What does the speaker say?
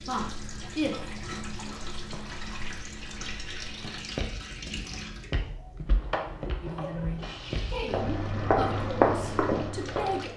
4, 1. Henry came, of course, to beg